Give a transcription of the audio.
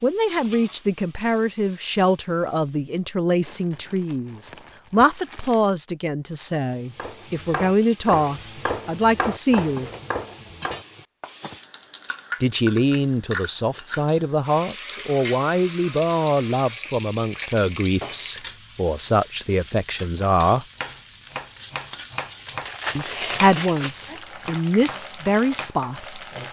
When they had reached the comparative shelter of the interlacing trees, Moffat paused again to say, "If we're going to talk, I'd like to see you." Did she lean to the soft side of the heart, or wisely bar love from amongst her griefs, for such the affections are? At once, in this very spot,